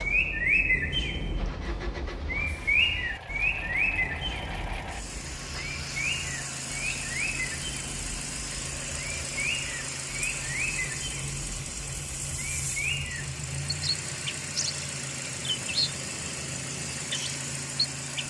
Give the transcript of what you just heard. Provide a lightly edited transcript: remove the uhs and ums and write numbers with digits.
(no speech)